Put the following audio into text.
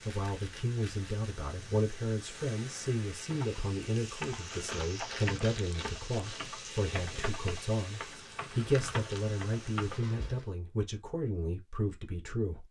While the king was in doubt about it, one of Herod's friends, seeing a seam upon the inner coat of the slave and the doubling of the cloth, for he had 2 coats on, he guessed that the letter might be within that doubling, which accordingly proved to be true.